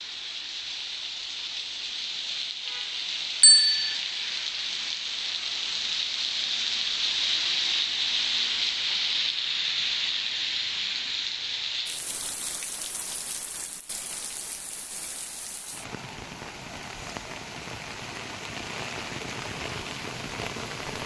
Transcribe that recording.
(no speech)